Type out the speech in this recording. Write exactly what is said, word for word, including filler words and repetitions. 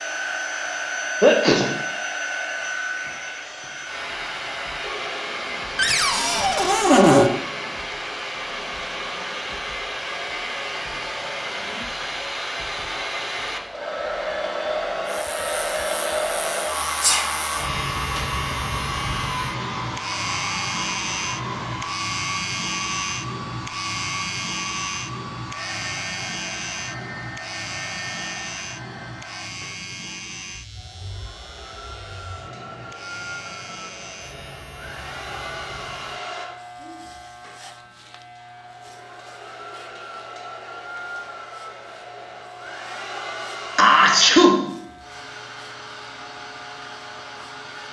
Achoo!